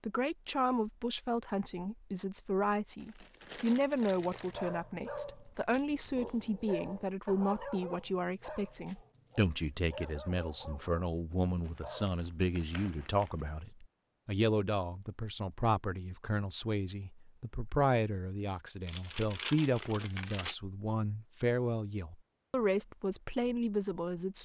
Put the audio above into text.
The great charm of bushveld hunting is its variety. You never know what will turn up next, the only certainty being that it will not be what you are expecting. Don't you take it as meddlesome for an old woman with a son as big as you to talk about it. A yellow dog, the personal property of Colonel Swayze, the proprietor of the Occidental, fell feet upward in the dust with one farewell yelp. The rest was plainly visible as it